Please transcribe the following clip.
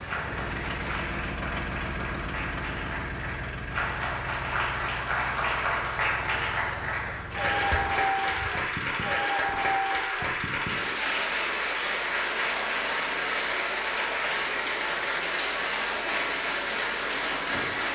(no speech)